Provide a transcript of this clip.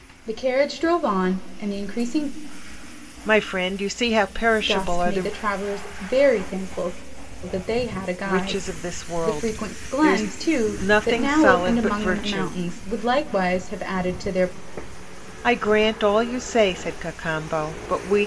The carriage drove on, and the increasing... My friend, you see how perishable are the travelers very thankful that they had a guide. Riches of this world. The frequent glens, too, nothing that now solid opened among the mountains, would likewise have added to their... I grant all you say, said Cacambo, but we